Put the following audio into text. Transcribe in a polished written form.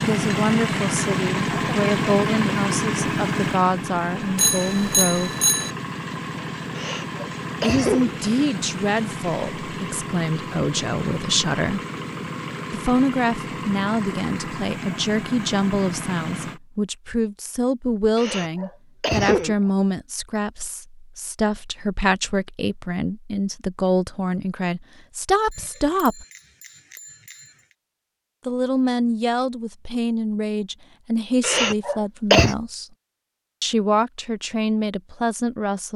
It is a wonderful city, where the golden houses of the gods are in the golden grove. It is indeed dreadful, exclaimed Ojo with a shudder. The phonograph now began to play a jerky jumble of sounds, which proved so bewildering that after a moment Scraps stuffed her patchwork apron into the gold horn and cried, "Stop! Stop!" The little men yelled with pain and rage and hastily fled from the house. She walked her train made a pleasant rustle